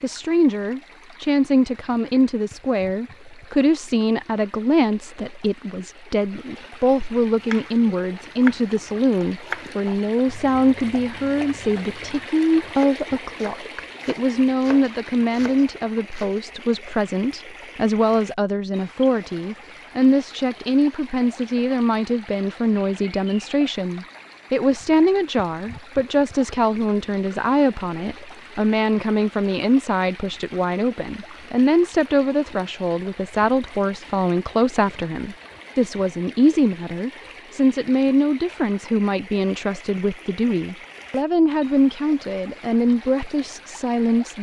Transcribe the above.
The stranger, chancing to come into the square, could have seen at a glance that it was deadly. Both were looking inwards into the saloon, where no sound could be heard save the ticking of a clock. It was known that the commandant of the post was present, as well as others in authority, and this checked any propensity there might have been for noisy demonstration. It was standing ajar, but just as Calhoun turned his eye upon it, a man coming from the inside pushed it wide open, and then stepped over the threshold with a saddled horse following close after him. This was an easy matter, since it made no difference who might be entrusted with the duty. 11 had been counted, and in breathless silence